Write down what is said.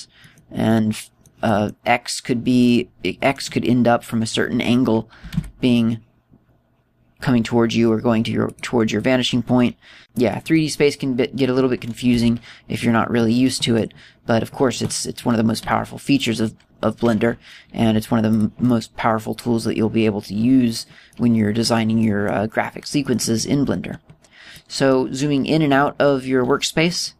and x could end up from a certain angle coming towards you or going towards your vanishing point. Yeah, 3D space can get a little bit confusing if you're not really used to it, but of course it's one of the most powerful features of Blender, and it's one of the most powerful tools that you'll be able to use when you're designing your graphic sequences in Blender. So zooming in and out of your workspace,